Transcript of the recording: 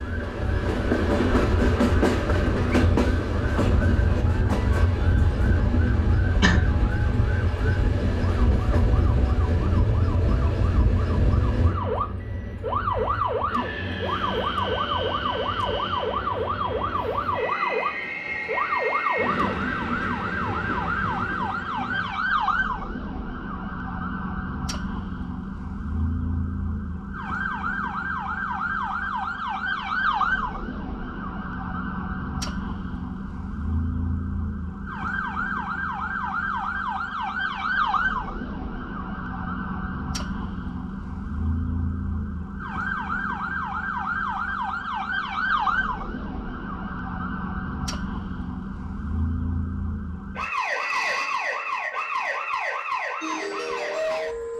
(no speech)